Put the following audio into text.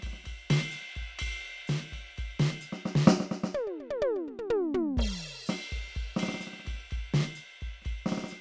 (no speech)